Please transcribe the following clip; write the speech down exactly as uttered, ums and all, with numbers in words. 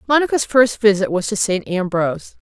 Monica's first visit was to Saint Ambrose.